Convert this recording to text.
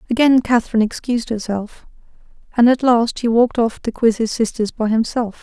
Again Catherine excused herself, and at last he walked off to quiz his sisters by himself.